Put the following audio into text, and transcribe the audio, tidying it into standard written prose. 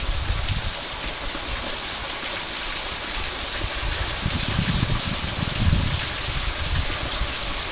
(no speech)